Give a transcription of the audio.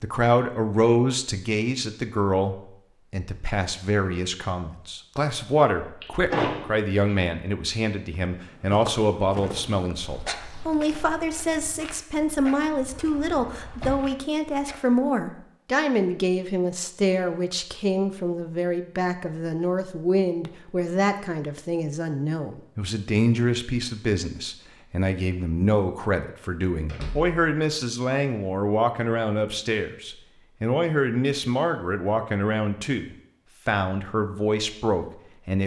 The crowd arose to gaze at the girl and to pass various comments. "Glass of water, quick!" cried the young man, and it was handed to him, and also a bottle of smelling salts. "Only father says 6 a mile is too little, though we can't ask for more." Diamond gave him a stare which came from the very back of the north wind, where that kind of thing is unknown. It was a dangerous piece of business, and I gave them no credit for doing it. I heard Mrs. Langmore walking around upstairs, and I heard Miss Margaret walking around too. Found her voice broke,